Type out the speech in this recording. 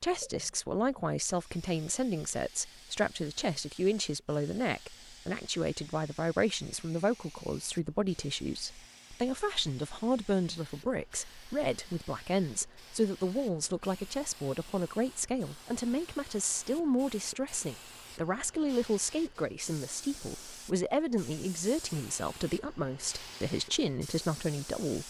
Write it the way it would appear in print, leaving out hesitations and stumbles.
Chest discs were likewise self-contained sending sets strapped to the chest a few inches below the neck and actuated by the vibrations from the vocal cords through the body tissues. They are fashioned of hard-burned little bricks, red with black ends, so that the walls look like a chessboard upon a great scale, and to make matters still more distressing, the rascally little scapegrace in the steeple was evidently exerting himself to the utmost, for his chin it is not only double,